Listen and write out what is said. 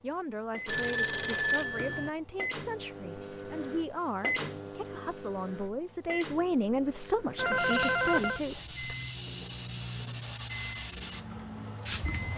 Yonder lies the greatest discovery of the 19th century, and we are... Get a hustle on, boys. The day is waning, and with so much to see, to study, to...